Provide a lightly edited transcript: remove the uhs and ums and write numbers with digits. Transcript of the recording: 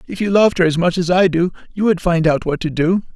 If you loved her as much as I do, you would find out what to do.